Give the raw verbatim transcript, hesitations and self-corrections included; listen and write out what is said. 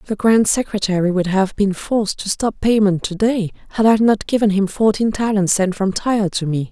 The Grand Secretary would have been forced to stop payment today had I not given him fourteen talents sent from Tyre to me.